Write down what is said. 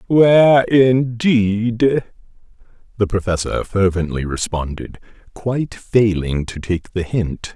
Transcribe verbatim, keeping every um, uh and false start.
"Where indeed?" the Professor fervently responded, quite failing to take the hint